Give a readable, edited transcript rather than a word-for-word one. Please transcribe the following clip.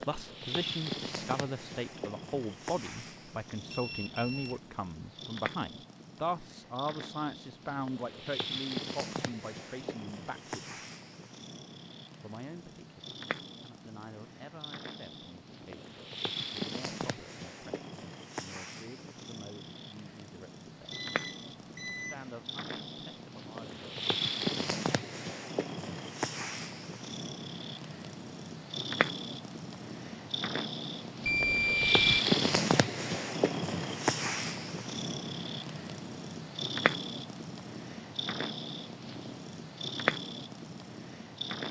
Thus, physicians discover the state of the whole body by consulting only what comes from behind. Thus are the sciences found, like Hercules, profiting by tracing them backwards. For my own particular part, I cannot deny that whatever I accept on this occasion will be more proper to my practice, and more agreeable to the mode which uses the representation, to stand as uncontestable argument against the